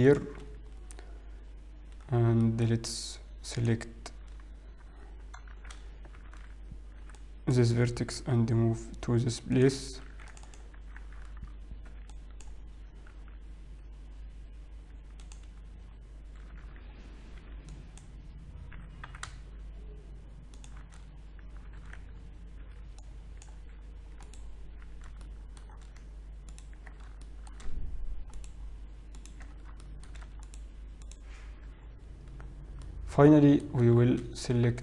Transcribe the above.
here, and let's select this vertex and move to this place. Finally, we will select